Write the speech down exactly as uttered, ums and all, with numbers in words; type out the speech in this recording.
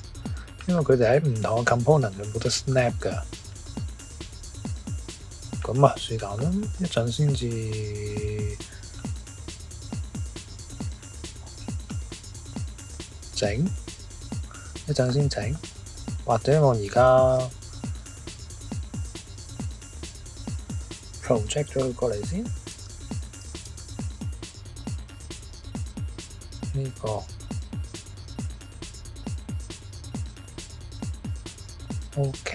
因為佢哋喺唔同嘅 component 就冇得 snap 㗎。咁啊，是但啦，一陣先至整，一陣先整，或者我而家 project 咗佢過嚟先。呢個 OK。